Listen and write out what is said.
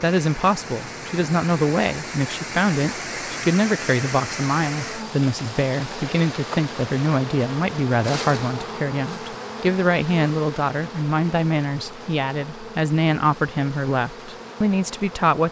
That is impossible. She does not know the way, and if she found it, she could never carry the box a mile," said Mrs. Bear, beginning to think that her new idea might be rather a hard one to carry out. "Give the right hand, little daughter, and mind thy manners," he added, as Nan offered him her left. "She only needs to be taught what